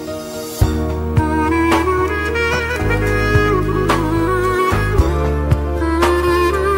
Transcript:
(no speech)